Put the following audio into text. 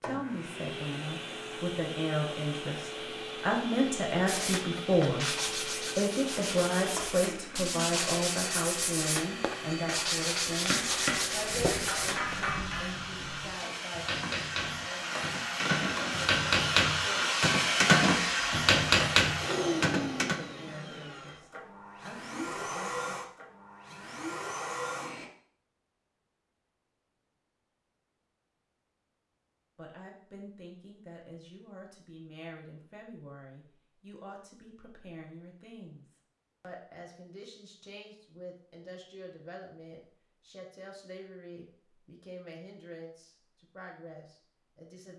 Tell me, said Anna, with an air of interest. I've meant to ask you before. Is it the bride's place to provide all the house linen and that sort of thing? But I've been thinking that as you are to be married in February, you ought to be preparing your things. But as conditions changed with industrial development, chattel slavery became a hindrance to progress, a disadvantage